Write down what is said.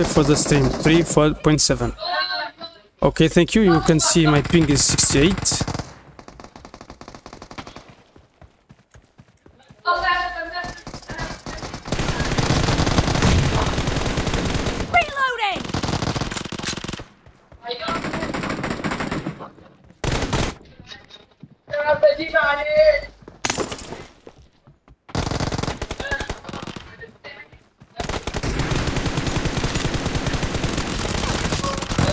for the stream, 3.7. Okay, thank you. You can see my ping is 68.